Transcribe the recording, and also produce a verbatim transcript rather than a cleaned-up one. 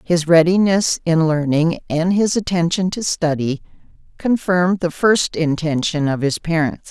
His readiness in learning and his attention to study confirmed the first intention of his parents.